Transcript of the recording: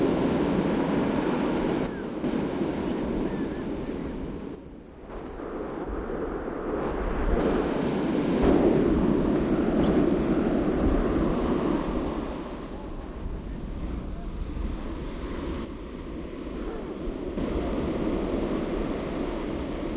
(no speech)